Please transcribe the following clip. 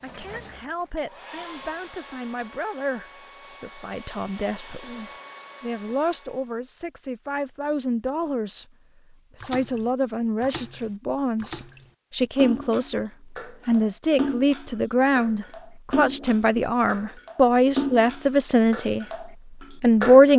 I can't help it. I am bound to find my brother, replied Tom desperately. They have lost over $65,000, besides a lot of unregistered bonds. She came closer, and as Dick leaped to the ground, clutched him by the arm, boys left the vicinity, and boarding